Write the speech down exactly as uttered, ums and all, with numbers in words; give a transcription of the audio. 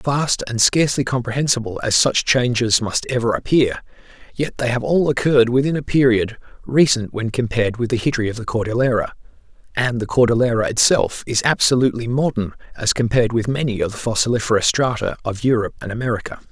vast and scarcely comprehensible as such changes must ever appear, yet they have all occurred within a period recent when compared with the history of the Cordillera, and the Cordillera itself is absolutely modern as compared with many of the fossiliferous strata of Europe and America.